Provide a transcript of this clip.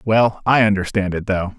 Well, I understand it though.